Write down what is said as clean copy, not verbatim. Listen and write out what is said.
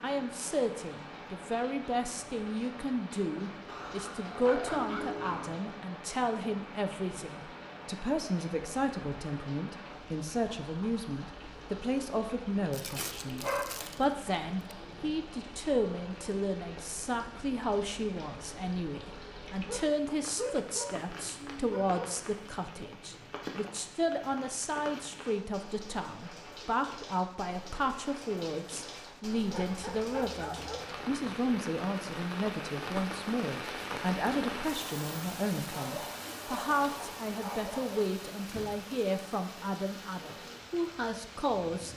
I am certain the very best thing you can do is to go to Uncle Adam and tell him everything. To persons of excitable temperament, in search of amusement, the place offered no attractions. But then, he determined to learn exactly how she was anyway, and turned his footsteps towards the cottage, which stood on a side street of the town, backed up by a patch of woods leading to the river. Mrs. Romsey answered in the negative once more, and added a question on her own account. Perhaps I had better wait until I hear from Adam, who has caused